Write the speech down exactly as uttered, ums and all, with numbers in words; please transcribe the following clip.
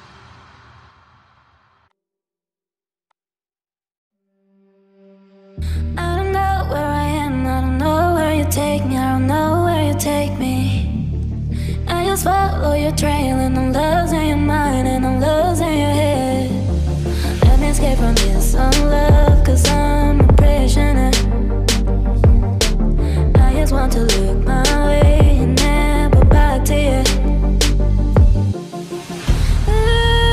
I don't know where I am, I don't know where you take me, I don't know where you take me. I just follow your trail and I'm losing your mind and I'm losing your head. Let me escape from this unlove, cause I'm a prisoner. I just want to look my way and never back to you.